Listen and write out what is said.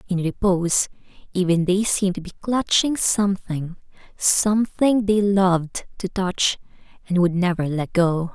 In repose, even they seemed to be clutching something they loved to touch and would never let go.